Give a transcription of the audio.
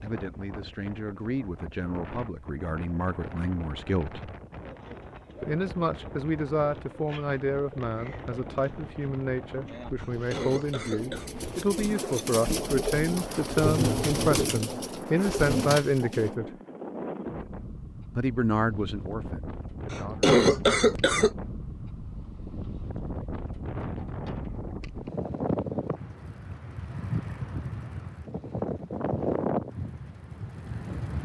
Evidently, the stranger agreed with the general public regarding Margaret Langmore's guilt. Inasmuch as we desire to form an idea of man as a type of human nature which we may hold in view, it will be useful for us to retain the term in question, in the sense I have indicated. Letty Bernard was an orphan.